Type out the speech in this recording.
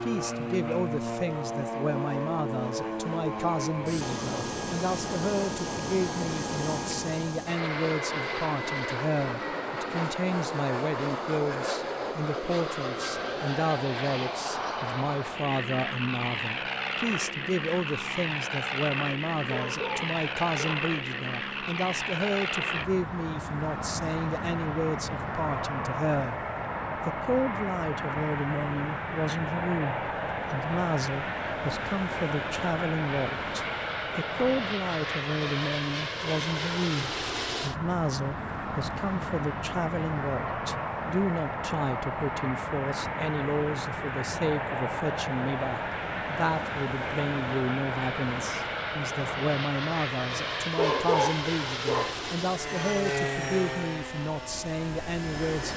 please to give all the things that were my mother's to my cousin Brigida, and ask her to forgive me for not saying any words of parting to her. It contains my wedding clothes, and the portraits and other relics of my father and mother. Please to give all the things that were my mother's to my cousin Brigida, and ask her to forgive me for not saying any words of parting to her. The cold light of early morning was in the room, and Maso was come for the travelling waltz. The cold light of early morning was in the room, and Maso was come for the travelling waltz. Do not try to put in force any laws for the sake of fetching me back. That would bring you no happiness. Things that were my mother's to my cousin Brigida, and ask her to forgive me for not saying any words